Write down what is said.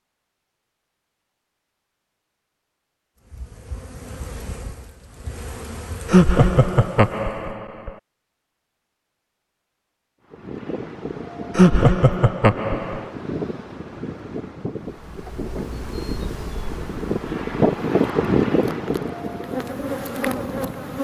(no speech)